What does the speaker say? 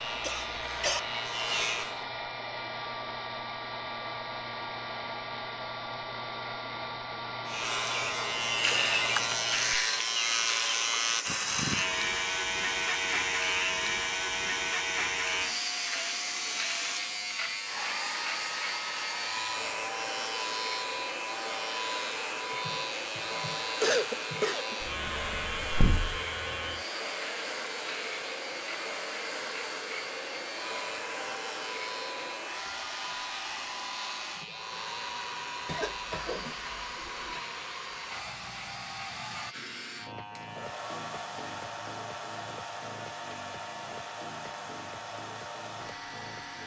(no speech)